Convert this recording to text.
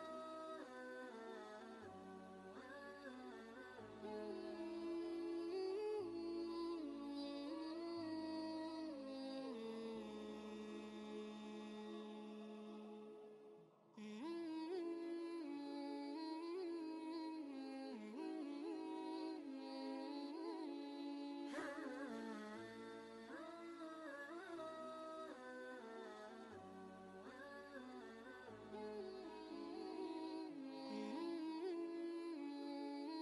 (no speech)